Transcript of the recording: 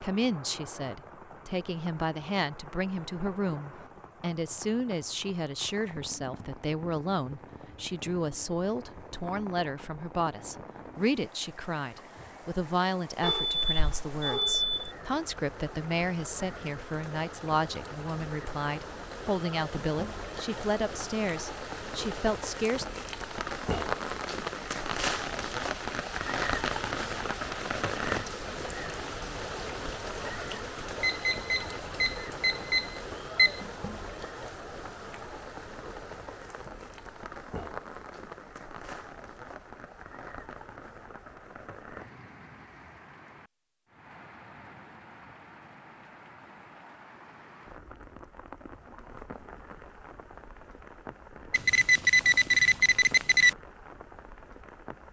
"Come in," she said, taking him by the hand to bring him to her room; and as soon as she had assured herself that they were alone, she drew a soiled, torn letter from her bodice. "Read it!" she cried, with a violent effort to pronounce the words. "Conscript that the mayor has sent here for a night's lodging," the woman replied, holding out the billet. She fled upstairs. She felt scarce